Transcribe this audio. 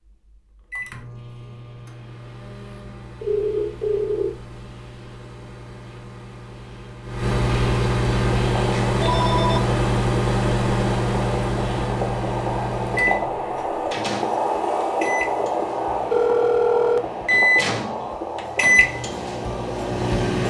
(no speech)